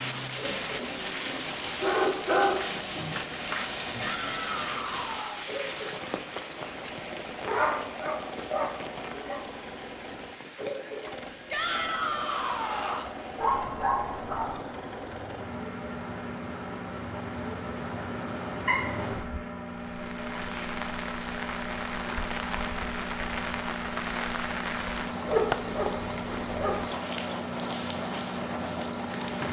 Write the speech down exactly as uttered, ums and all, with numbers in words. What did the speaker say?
(no speech)